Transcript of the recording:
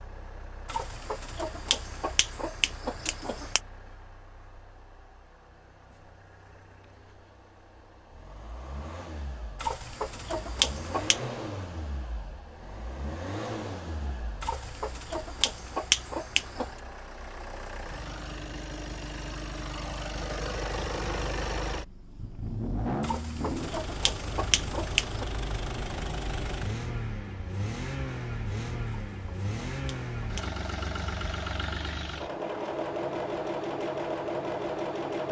(no speech)